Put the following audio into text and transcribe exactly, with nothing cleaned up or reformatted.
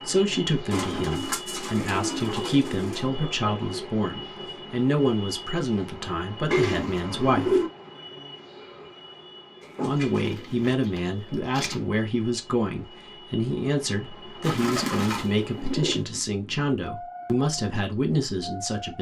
So she took them to him, and asked him to keep them till her child was born. And no one was present at the time but the headman's wife. On the way he met a man who asked him where he was going, and he answered that he was going to make a petition to Singh Chando, who must have had witnesses in such a